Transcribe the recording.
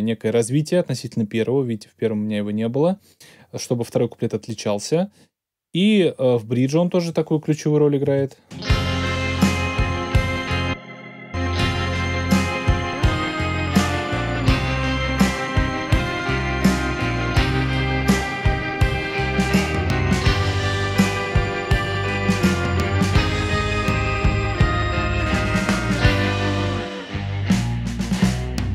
некое развитие относительно первого. Видите, в первом у меня его не было. Чтобы второй куплет отличался. И в бридже он тоже такую ключевую роль играет.